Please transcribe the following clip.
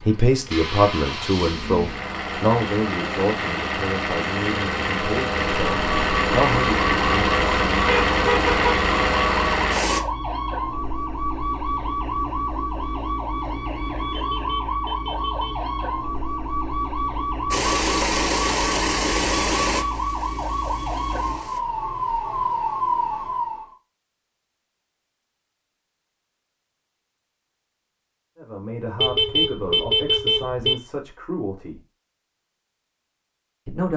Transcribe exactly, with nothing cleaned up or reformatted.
He paced the apartment to and fro, now vainly exhorting the terrified maiden to compose herself, now never made a heart capable of exercising such cruelty. No